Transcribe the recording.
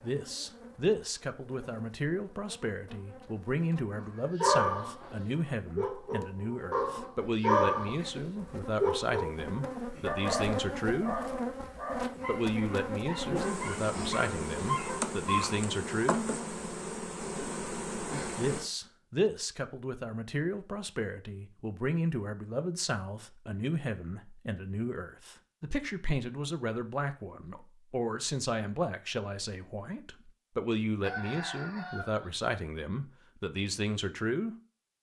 This, coupled with our material prosperity, will bring into our beloved South a new heaven and a new earth. But will you let me assume, without reciting them, that these things are true? This, coupled with our material prosperity, will bring into our beloved South a new heaven and a new earth. The picture painted was a rather black one, or, since I am black, shall I say white? But will you let me assume, without reciting them, that these things are true?